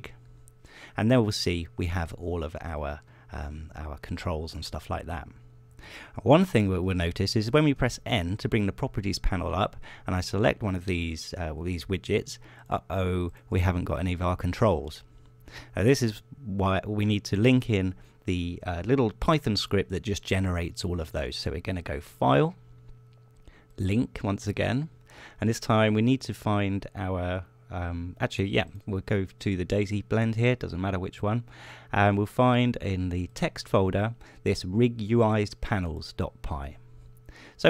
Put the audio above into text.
And there we'll see we have all of our controls and stuff like that. One thing that we'll notice is when we press N to bring the properties panel up and I select one of these widgets, we haven't got any of our controls. This is why we need to link in the little Python script that just generates all of those. So we're going to go File, Link once again, and this time we need to find our we'll go to the Daisy blend here, doesn't matter which one, and we'll find in the text folder this rig uis panels.py. So